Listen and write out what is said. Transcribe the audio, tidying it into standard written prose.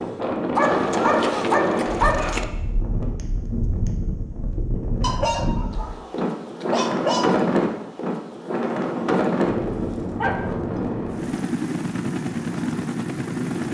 (no speech)